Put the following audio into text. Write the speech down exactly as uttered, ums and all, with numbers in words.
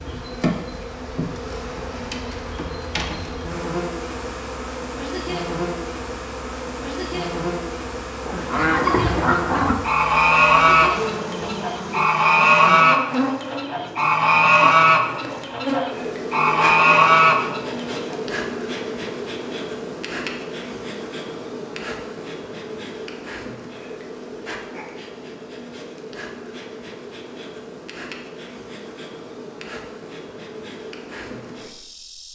Where's the kid? Where's the kid? Where's the kid?